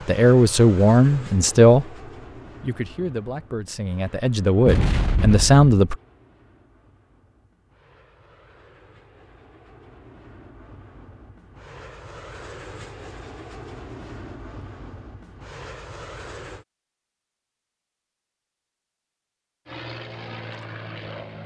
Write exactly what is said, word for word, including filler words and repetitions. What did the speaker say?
The air was so warm and still. You could hear the blackbirds singing at the edge of the wood, and the sound of the